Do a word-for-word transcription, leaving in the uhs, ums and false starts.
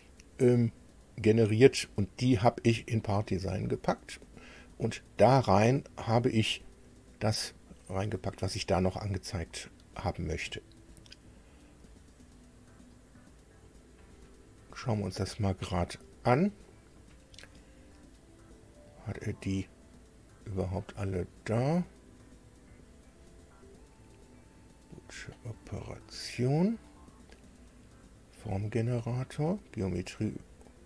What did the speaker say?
ähm, generiert und die habe ich in Partdesign gepackt und da rein habe ich das reingepackt, was ich da noch angezeigt haben möchte. Schauen wir uns das mal gerade an. Hat er die überhaupt alle da? Operation, Formgenerator, Geometrie